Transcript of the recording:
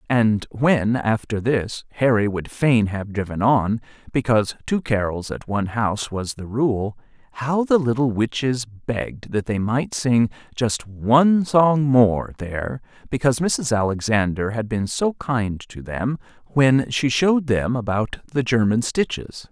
And when, after this, Harry would fain have driven on, because 2 carols at one house was the rule, how the little witches begged that they might sing just 1 song more there, because Mrs. Alexander had been so kind to them when she showed them about the German stitches.